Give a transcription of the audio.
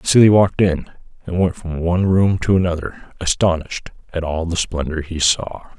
Celie walked in and went from one room to another, astonished at all the splendor he saw.